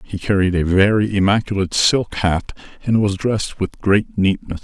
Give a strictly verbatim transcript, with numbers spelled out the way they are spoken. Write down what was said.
He carried a very immaculate silk hat and was dressed with great neatness.